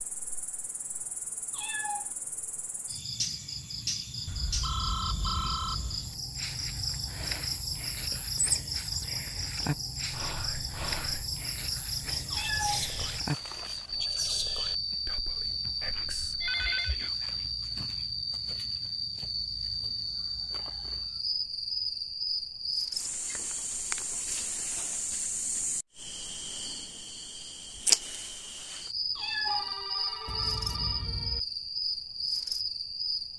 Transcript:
(no speech)